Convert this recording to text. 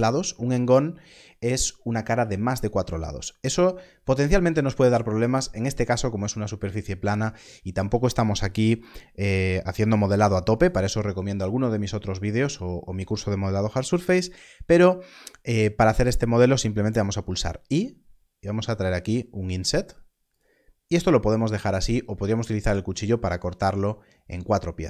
lados. Un engón es una cara de más de 4 lados. Eso potencialmente nos puede dar problemas, en este caso como es una superficie plana y tampoco estamos aquí haciendo modelado a tope. Para eso os recomiendo alguno de mis otros vídeos o mi curso de modelado Hard Surface, pero para hacer este modelo simplemente vamos a pulsar I y vamos a traer aquí un Inset y esto lo podemos dejar así o podríamos utilizar el cuchillo para cortarlo en 4 piezas.